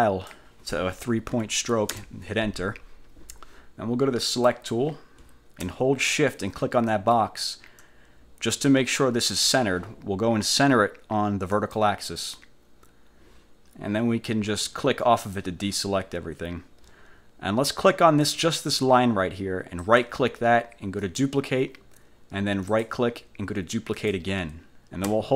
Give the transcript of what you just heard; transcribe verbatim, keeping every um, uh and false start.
to a three-point stroke and hit enter. And we'll go to the select tool and hold shift and click on that box. Just to make sure this is centered, we'll go and center it on the vertical axis. And then we can just click off of it to deselect everything. And let's click on this, just this line right here, and right click that and go to duplicate, and then right click and go to duplicate again. And then we'll hold